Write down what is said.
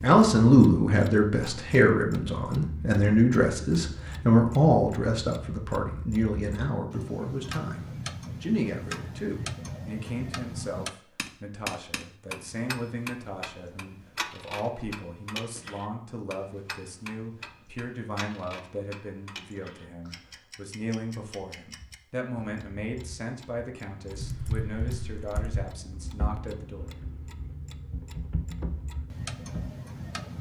Alice and Lulu had their best hair ribbons on and their new dresses, and were all dressed up for the party nearly an hour before it was time. Ginny got ready too. And he came to himself, Natasha, that same living Natasha, whom of all people he most longed to love with this new, pure divine love that had been revealed to him, was kneeling before him. That moment, a maid sent by the Countess, who had noticed her daughter's absence, knocked at the door.